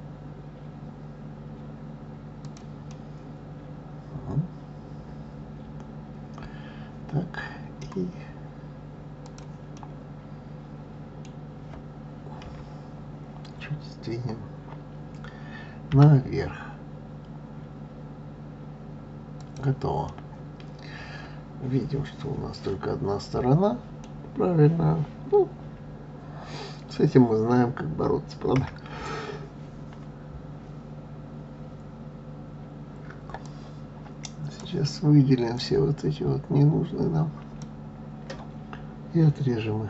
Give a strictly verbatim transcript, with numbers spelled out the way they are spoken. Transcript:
Так, и чуть сдвинем наверх. Готово. Видим, что у нас только одна сторона. Правильно. Ну, с этим мы знаем, как бороться, правда? Сейчас выделим все вот эти вот ненужные нам и отрежем их.